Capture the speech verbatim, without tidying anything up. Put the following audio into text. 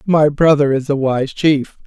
My brother is a wise chief.